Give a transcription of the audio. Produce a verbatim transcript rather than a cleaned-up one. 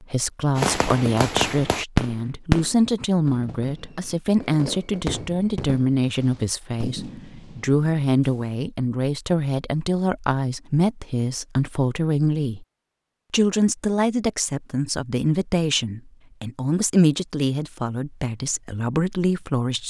his clasp on the outstretched hand loosened until Margaret, as if in answer to the stern determination of his face, drew her hand away and raised her head until her eyes met his unfalteringly. Children's delighted acceptance of the invitation, and almost immediately had followed Patty's elaborately flourished